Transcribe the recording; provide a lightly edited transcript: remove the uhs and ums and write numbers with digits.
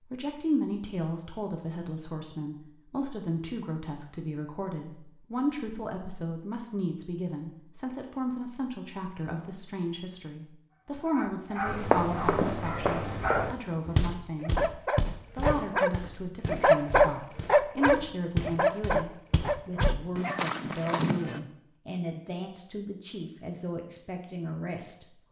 Rejecting many tales told of the Headless Horseman, most of them too grotesque to be recorded, one truthful episode must needs be given, since it forms an essential chapter of this strange history. The former would simply recall at perfection a drove of mustangs. The latter conducts to a different train of thought, in which there is an ambiguity. With words that spell doom, and advanced to the chief as though expecting arrest.